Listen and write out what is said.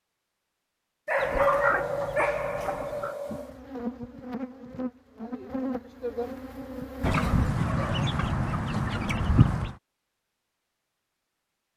(no speech)